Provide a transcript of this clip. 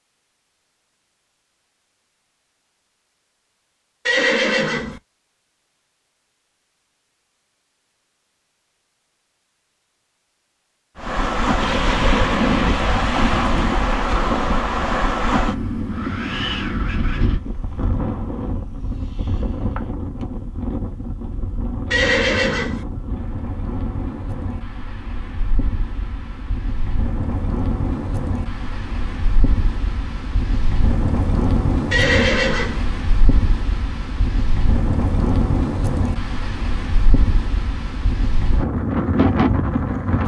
(no speech)